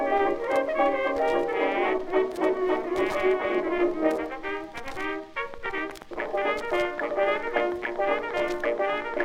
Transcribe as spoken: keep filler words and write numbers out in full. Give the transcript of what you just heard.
(no speech)